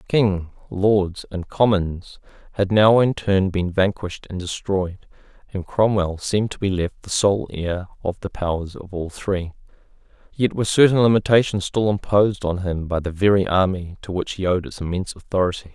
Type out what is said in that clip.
King, lords, and commons had now in turn been vanquished and destroyed, and Cromwell seemed to be left the sole heir of the powers of all three. Yet were certain limitations still imposed on him by the very army to which he owed its immense authority.